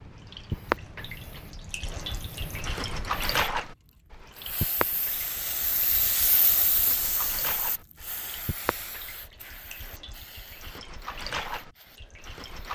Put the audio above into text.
(no speech)